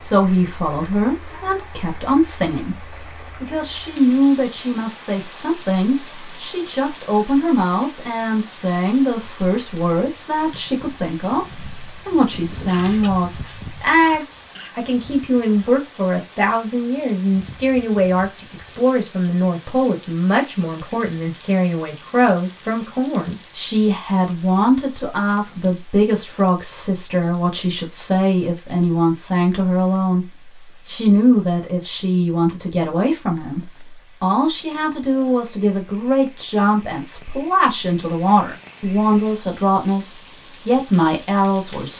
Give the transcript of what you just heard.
So he followed her and kept on singing. Because she knew that she must say something, she just opened her mouth and sang the first words that she could think of. And what she sang was, I can keep you in work for 1,000 years, and scaring away Arctic explorers from the North Pole is much more important than scaring away crows from corn. She had wanted to ask the biggest frog's sister what she should say if anyone sang to her alone. She knew that if she wanted to get away from him, all she had to do was to give a great jump and splash into the water. Wondrous adroitness, yet my arrows were